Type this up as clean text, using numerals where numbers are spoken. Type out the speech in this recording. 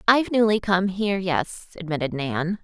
"I've newly come here, yes," admitted Nan.